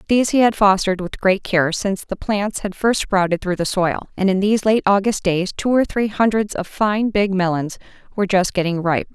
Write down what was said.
These he had fostered with great care since the plants had first sprouted through the soil, and in these late August days 200 or 300 of fine big melons were just getting ripe.